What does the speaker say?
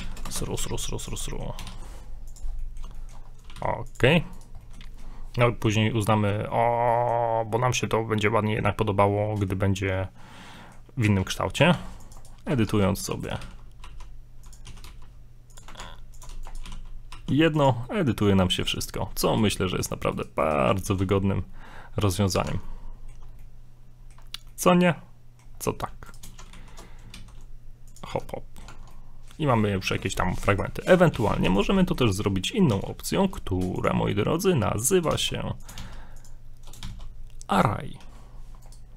Sru. Okej. No i później uznamy, bo nam się to będzie ładnie jednak podobało, gdy będzie w innym kształcie. Edytując sobie jedno, edytuje nam się wszystko, co myślę, że jest naprawdę bardzo wygodnym rozwiązaniem. Co nie? Co tak? Hop. I mamy już jakieś tam fragmenty. Ewentualnie możemy to też zrobić inną opcją, która, moi drodzy, nazywa się Array.